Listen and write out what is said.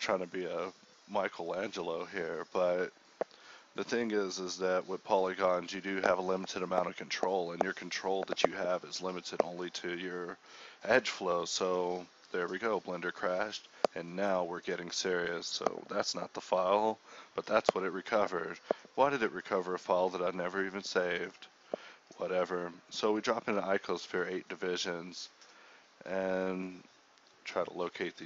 trying to be a Michelangelo here, but the thing is that with polygons you do have a limited amount of control, and your control that you have is limited only to your edge flow. So there we go, Blender crashed, and now we're getting serious. So that's not the file, but that's what it recovered. Why did it recover a file that I never even saved? Whatever. So we drop into icosphere 8 divisions and try to locate the